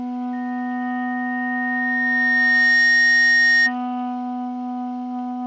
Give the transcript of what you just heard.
(no speech)